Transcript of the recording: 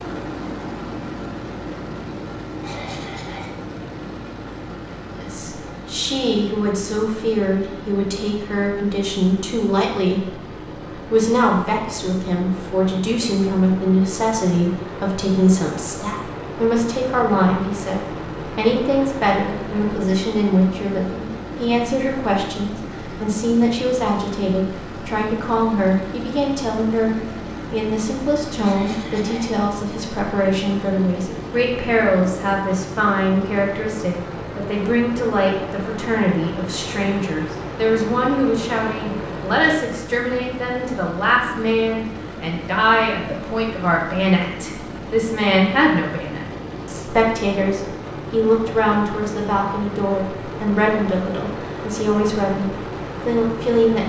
She who had so feared he would take her condition too lightly was now vexed with him for deducing from it the necessity of taking some step. "We must take our line," he said. "Anything's better than the position in which you're living." He answered her questions, and seeing that she was agitated, tried to calm her. He began telling her in the simplest tone the details of his preparation for the races. "Great perils have this fine characteristic, that they bring to light the fraternity of strangers. There was one who was shouting, 'Let us exterminate them to the last man and die at the point of our bayonet.' This man had no bayonet." Spectators. He looked round towards the balcony door and reddened a little, as he always reddened, feeling that